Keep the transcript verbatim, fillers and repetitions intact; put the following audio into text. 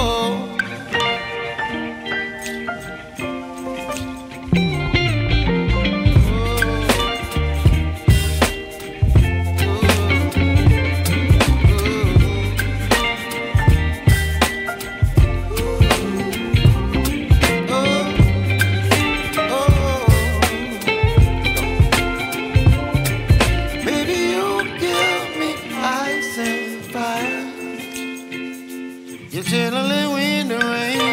You're chilling